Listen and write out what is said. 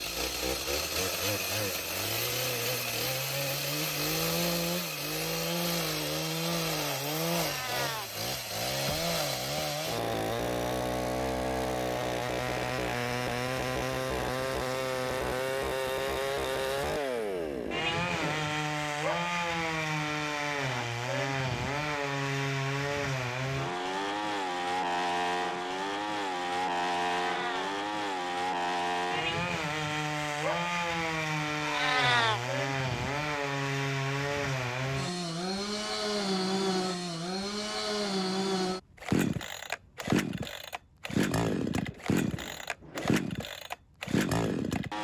(no speech)